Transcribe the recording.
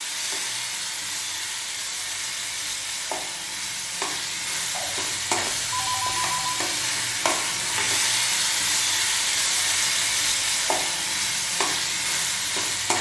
(no speech)